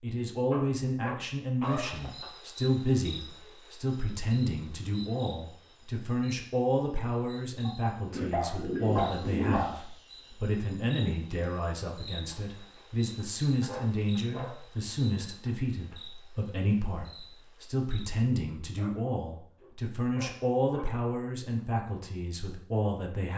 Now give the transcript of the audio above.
It is always in action and motion, still busy, still pretending to do all, to furnish all the powers and faculties with all that they have. But if an enemy dare rise up against it, it is the soonest endangered, the soonest defeated. Of any part, still pretending to do all, to furnish all the powers and faculties with all that they have.